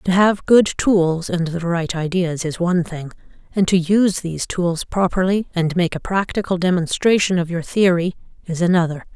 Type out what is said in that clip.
To have good tools and the right ideas is one thing, and to use these tools properly and make a practical demonstration of your theory is another.